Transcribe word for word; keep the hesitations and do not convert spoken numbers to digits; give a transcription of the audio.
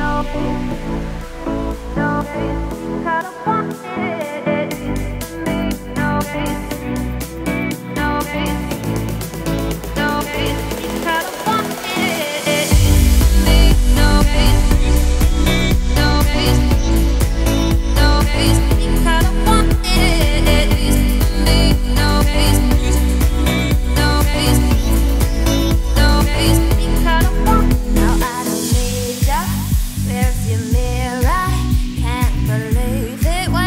(no speech)